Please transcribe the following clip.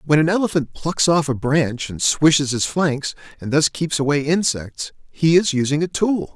When an elephant plucks off a branch and swishes his flanks and thus keeps away insects, he is using a tool.